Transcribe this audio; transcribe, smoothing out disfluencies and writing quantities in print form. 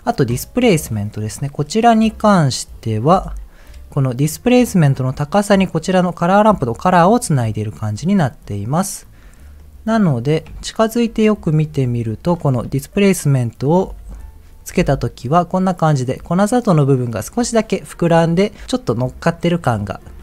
あとディスプレイスメントですね。こちらに関しては、このディスプレイスメントの高さにこちらのカラーランプのカラーをつないでいる感じになっています。なので、近づいてよく見てみると、このディスプレイスメントをつけたときはこんな感じで粉砂糖の部分が少しだけ膨らんでちょっと乗っかってる感が